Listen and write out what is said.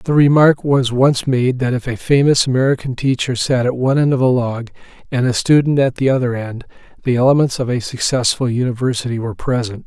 The remark was once made that if a famous American teacher sat at one end of a log and a student at the other end, the elements of a successful university were present.